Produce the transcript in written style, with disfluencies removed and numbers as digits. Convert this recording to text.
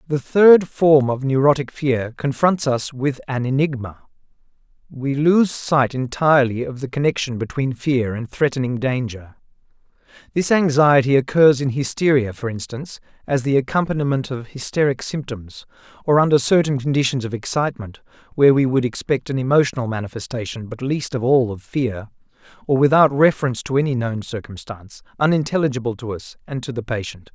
The third form of neurotic fear confronts us with an enigma. We lose sight entirely of the connection between fear and threatening danger. This anxiety occurs in hysteria, for instance, as the accompaniment of hysteric symptoms, or under certain conditions of excitement, where we would expect an emotional manifestation, but least of all of fear, or without reference to any known circumstance, unintelligible to us and to the patient.